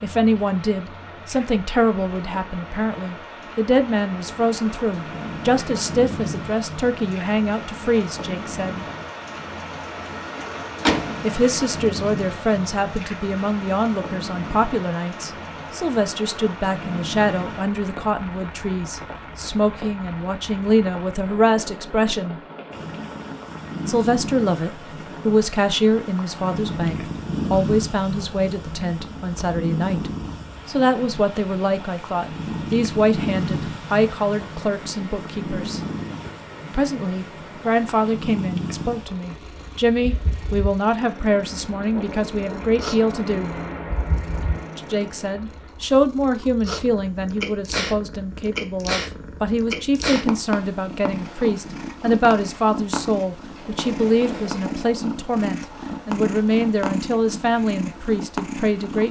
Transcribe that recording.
If anyone did, something terrible would happen apparently. The dead man was frozen through, just as stiff as a dressed turkey you hang out to freeze, Jake said. If his sisters or their friends happened to be among the onlookers on popular nights, Sylvester stood back in the shadow under the cottonwood trees, smoking and watching Lena with a harassed expression. Sylvester Lovett, who was cashier in his father's bank, always found his way to the tent on Saturday night. So that was what they were like, I thought, these white-handed, high-collared clerks and bookkeepers. Presently, Grandfather came in and spoke to me. "Jimmy, we will not have prayers this morning because we have a great deal to do," Jake said, showed more human feeling than he would have supposed him capable of, but he was chiefly concerned about getting a priest and about his father's soul, which he believed was in a place of torment and would remain there until his family and the priest had prayed a great